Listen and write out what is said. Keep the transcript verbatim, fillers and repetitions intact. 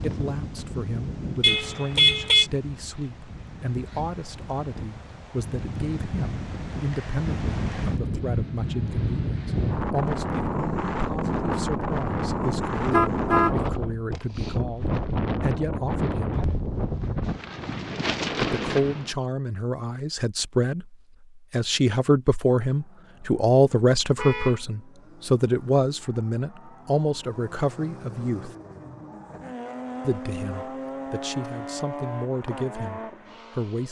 It lapsed for him with a strange, steady sweep, and the oddest oddity was that it gave him, independently of the threat of much inconvenience, almost the only positive surprise of this career, if career it could be called, and yet offered him. But the cold charm in her eyes had spread, as she hovered before him, to all the rest of her person, so that it was, for the minute, almost a recovery of youth. The damn, that she had something more to give him, her waist